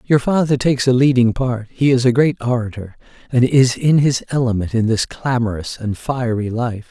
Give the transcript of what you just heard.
Your father takes a leading part. He is a great orator, and is in his element in this clamorous and fiery life.